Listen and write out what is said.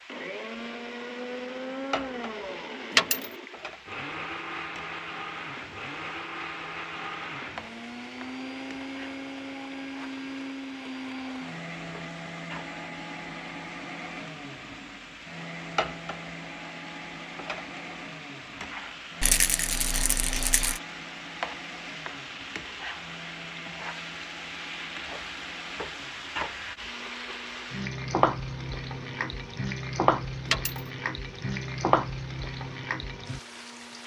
(no speech)